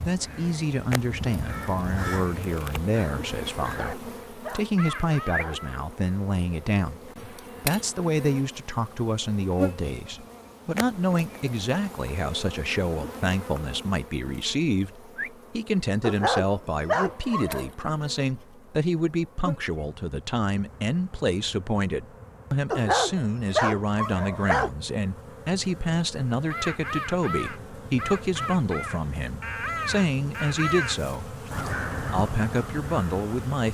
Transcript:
That's easy to understand, barring a word here and there, says Father, taking his pipe out of his mouth and laying it down. That's the way they used to talk to us in the old days. But not knowing exactly how such a show of thankfulness might be received, he contented himself by repeatedly promising that he would be punctual to the time and place appointed him as soon as he arrived on the grounds, and as he passed another ticket to Toby, he took his bundle from him, saying as he did so, "I'll pack up your bundle with my